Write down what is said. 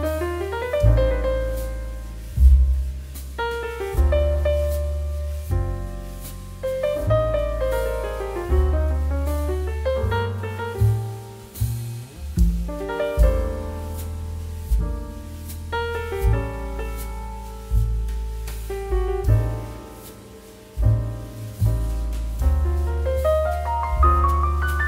(no speech)